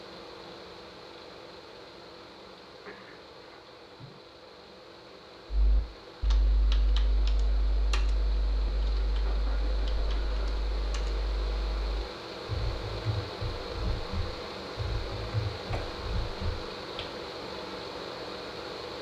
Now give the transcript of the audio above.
(no speech)